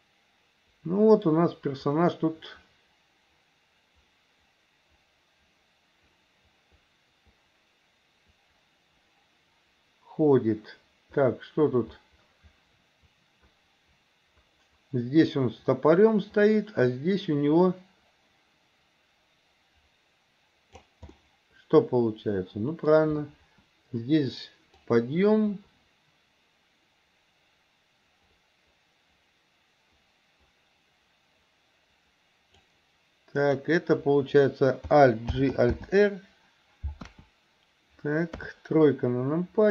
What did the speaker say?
Ну вот у нас персонаж тут ходит. Так, что тут? Здесь он с топорем стоит, а здесь у него что получается? Ну правильно, здесь подъем. Так, это получается Alt-G, Alt-R. Так, тройка на нампаде.